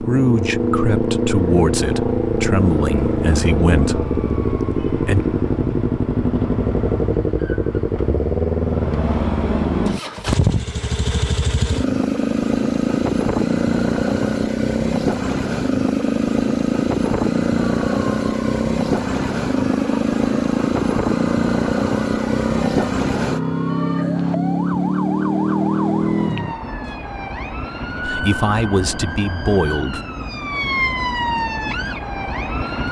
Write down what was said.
Scrooge crept towards it, trembling as he went, and if I was to be boiled